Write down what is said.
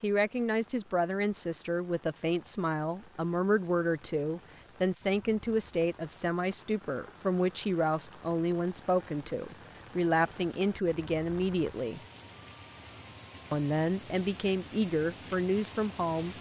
He recognized his brother and sister with a faint smile, a murmured word or two, then sank into a state of semi-stupor from which he roused only when spoken to, relapsing into it again immediately. And became eager for news from home